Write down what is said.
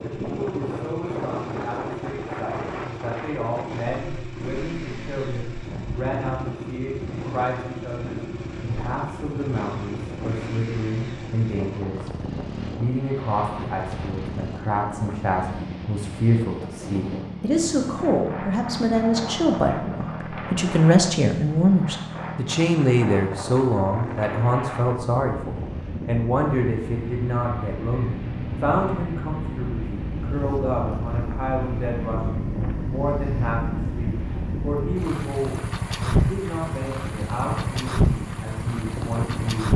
People were so astonished and absolutely excited that they all, men, women, and children, ran out to see it and cried to each other, "The paths of the mountains are slippery and dangerous. Leading across the ice fields like cracks and chasms was fearful to see." "It is so cold, perhaps Madame is chilled by her walk, but you can rest here and warm yourself." The chain lay there so long that Hans felt sorry for it, and wondered if it did not get lonely. Found him comfortably curled up on a pile of dead rushes, more than half asleep, for he was old and did not venture out as he was once used.